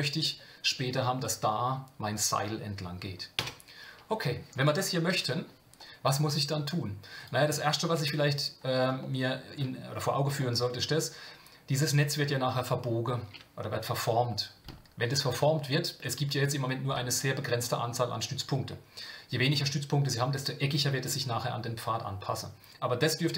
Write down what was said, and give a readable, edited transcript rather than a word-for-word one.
möchte ich später haben, dass da mein Seil entlang geht. Okay, wenn wir das hier möchten, was muss ich dann tun? Naja, das Erste, was ich vielleicht mir vor Augen führen sollte, ist das: Dieses Netz wird ja nachher verbogen oder wird verformt. Wenn das verformt wird, es gibt ja jetzt im Moment nur eine sehr begrenzte Anzahl an Stützpunkte. Je weniger Stützpunkte Sie haben, desto eckiger wird es sich nachher an den Pfad anpassen. Aber das dürfte